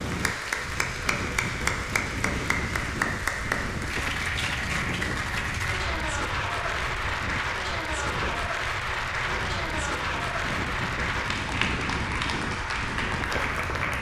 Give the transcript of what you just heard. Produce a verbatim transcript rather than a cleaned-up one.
(no speech)